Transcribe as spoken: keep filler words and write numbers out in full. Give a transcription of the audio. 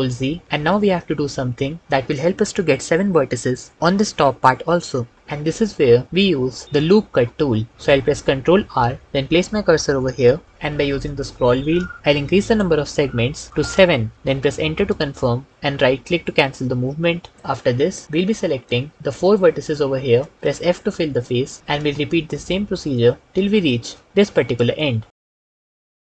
Z, and now we have to do something that will help us to get seven vertices on this top part also. And this is where we use the loop cut tool. So I'll press Ctrl R, then place my cursor over here, and by using the scroll wheel, I'll increase the number of segments to seven, then press enter to confirm and right click to cancel the movement. After this, we'll be selecting the four vertices over here, press F to fill the face, and we'll repeat the same procedure till we reach this particular end.